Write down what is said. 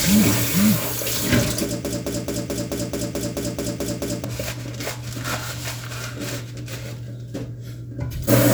(no speech)